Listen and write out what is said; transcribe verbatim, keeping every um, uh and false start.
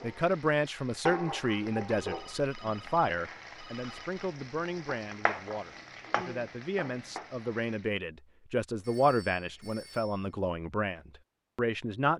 They cut a branch from a certain tree in the desert, set it on fire, and then sprinkled the burning brand with water. After that, the vehemence of the rain abated, just as the water vanished when it fell on the glowing brand. The operation is not